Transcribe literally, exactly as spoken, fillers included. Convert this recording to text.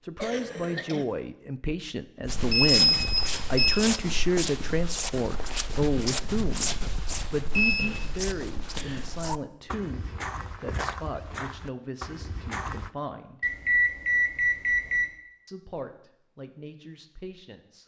Surprised by joy, impatient as the wind, I turned to share the transport, oh, with whom But thee, deep buried in the silent tomb, That spot which no vicissitude can find, Apart, like nature's patience